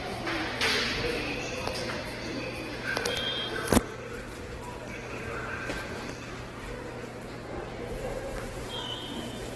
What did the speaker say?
(no speech)